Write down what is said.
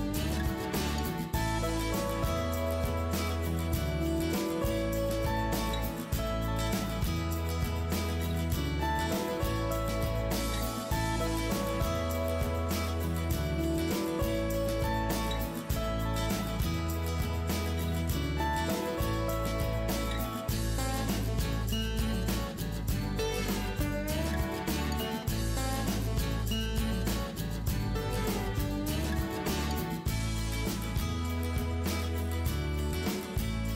(no speech)